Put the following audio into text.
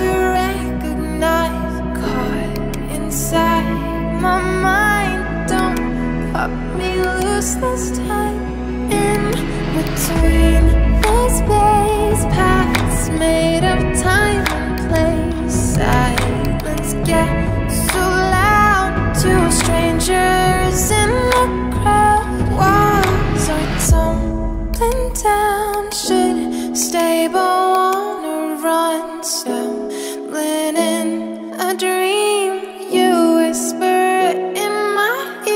recognize, caught inside my mind. Don't cut me loose this time. In between the space, paths made of time and place. Silence gets so loud. Two strangers in the crowd. Walls are tumbling down. Should stay but wanna run. Stumbling in a dream. You whisper